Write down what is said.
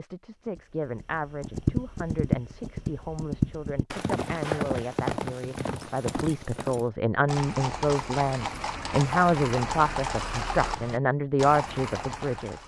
Statistics give an average of 260 homeless children picked up annually at that period by the police patrols in unenclosed land, in houses in process of construction, and under the arches of the bridges.